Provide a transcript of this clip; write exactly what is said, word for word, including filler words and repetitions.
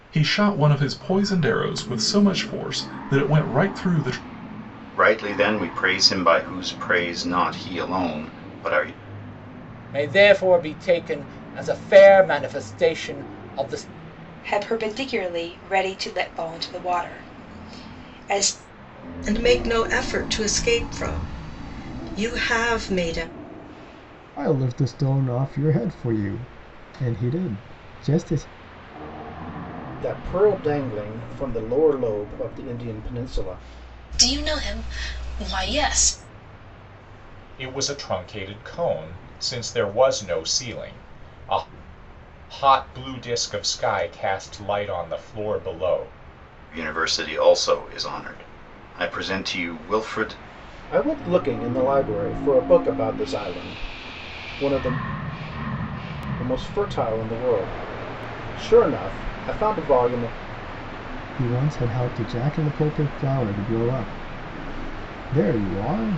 He shot one of his poisoned arrows with so much force that it went right through the... Rightly then we praise him by whose praise not he alone, but our... may therefore be taken as a fair manifestation of the... head perpendicularly, ready to let fall into the water. As... and make no effort to escape from. You have made him. I'll lift the stone off your head for you. And he did. Just as... that pearl dangling from the lower lobe of the Indian peninsula. Do you know him? Why, yes. It was a truncated cone, since there was no ceiling. A hot blue disk of sky cast light on the floor below. University also is honored. I present to you Wilfred. I went looking in the library for a book about this island, one of the, the most fertile in the world. Sure enough, I found a volume. He once had helped a jack in the pulpit flower to grow up. There you are.